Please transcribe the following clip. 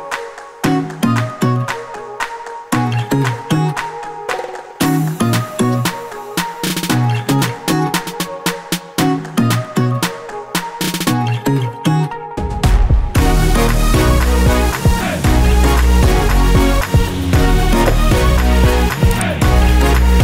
(no speech)